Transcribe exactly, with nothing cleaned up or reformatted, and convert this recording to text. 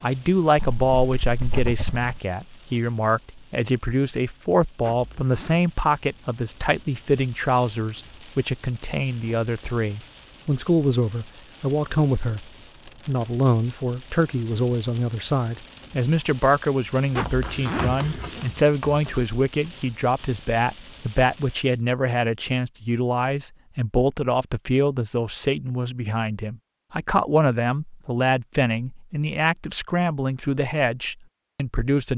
"I do like a ball which I can get a smack at," he remarked as he produced a fourth ball from the same pocket of his tightly fitting trousers which had contained the other three. When school was over, I walked home with her. Not alone, for Turkey was always on the other side. As Mister Barker was running the thirteenth run, instead of going to his wicket, he dropped his bat, the bat which he had never had a chance to utilize, and bolted off the field as though Satan was behind him. I caught one of them, the lad Fenning, in the act of scrambling through the hedge, and produced a